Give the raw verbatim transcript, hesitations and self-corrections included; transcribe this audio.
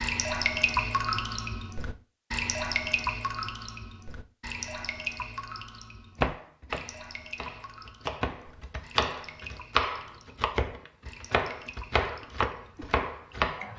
(no speech)